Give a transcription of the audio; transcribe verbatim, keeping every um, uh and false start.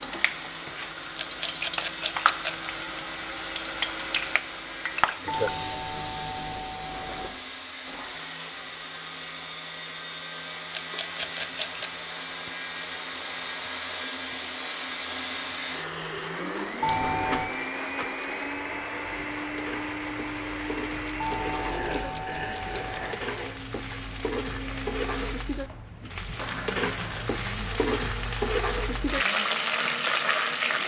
(no speech)